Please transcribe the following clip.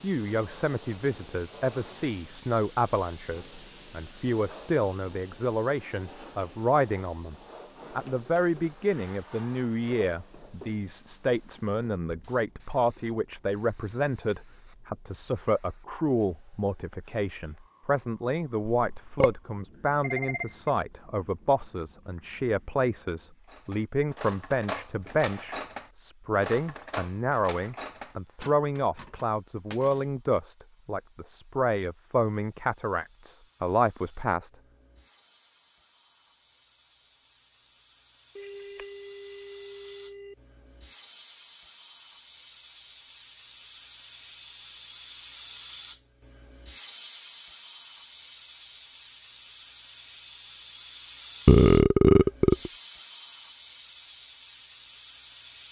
Few Yosemite visitors ever see snow avalanches, and fewer still know the exhilaration of riding on them. At the very beginning of the new year, these statesmen and the great party which they represented had to suffer a cruel mortification. Presently the white flood comes bounding into sight over bosses and sheer places, leaping from bench to bench, spreading and narrowing, and throwing off clouds of whirling dust like the spray of foaming cataracts. Her life was past.